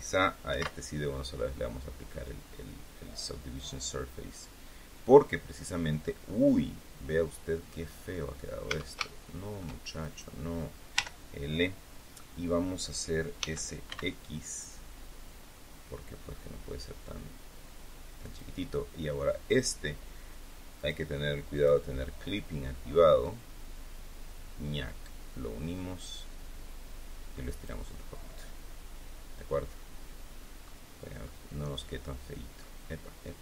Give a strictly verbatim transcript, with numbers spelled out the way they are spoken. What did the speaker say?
Quizá a este sí de una sola vez le vamos a aplicar el, el, el Subdivision Surface. Porque precisamente, uy, vea usted qué feo ha quedado esto. No, muchacho, no. L. Y vamos a hacer ese X. Porque pues que no puede ser tan, tan chiquitito. Y ahora este. Hay que tener cuidado de tener clipping activado. ñac. Lo unimos. Y lo estiramos otro poquito. ¿De acuerdo? No nos quede tan feito. Epa, epa.